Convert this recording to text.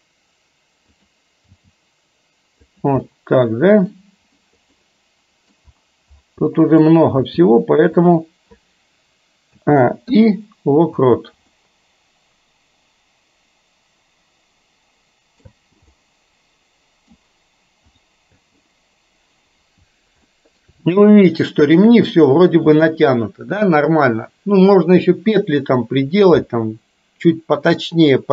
Вот так, да? Тут уже много всего, поэтому... и локрот. И вы видите, что ремни все вроде бы натянуты, да, нормально. Ну, можно еще петли там приделать, там чуть поточнее.